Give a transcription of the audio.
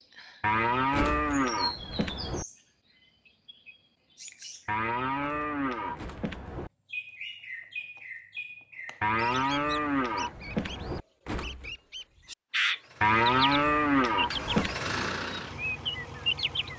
(no speech)